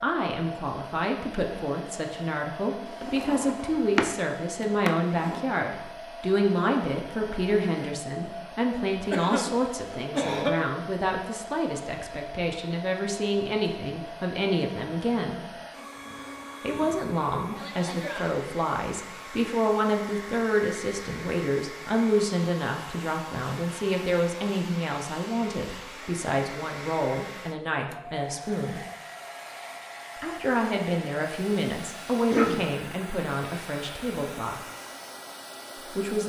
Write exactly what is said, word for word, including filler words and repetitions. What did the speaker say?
I am qualified to put forth such an article because of two weeks' service in my own backyard, doing my bit for Peter Henderson and planting all sorts of things in the ground without the slightest expectation of ever seeing anything of any of them again. It wasn't long, as the crow flies, before one of the third assistant waiters unloosened enough to drop round and see if there was anything else I wanted, besides one roll and a knife and a spoon. After I had been there a few minutes, a waiter came and put on a French tablecloth, which was